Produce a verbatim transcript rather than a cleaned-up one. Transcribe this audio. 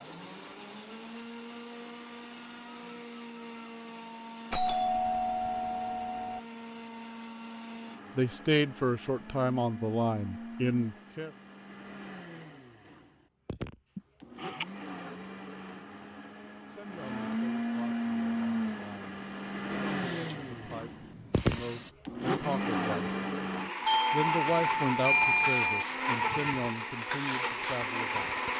They stayed for a short time on the line. In Kent, then the wife went out to service, and Semyon continued to travel about.